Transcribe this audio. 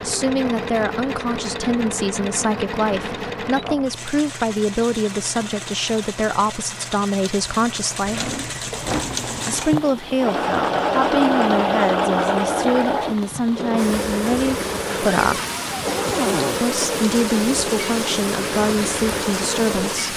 Assuming that there are unconscious tendencies in the psychic life, nothing is proved by the ability of the subject to show that their opposites dominate his conscious life. A sprinkle of hail fell, popping on their heads as they stood in the sunshine making ready to put off. This indeed the useful function of guarding sleep from disturbance.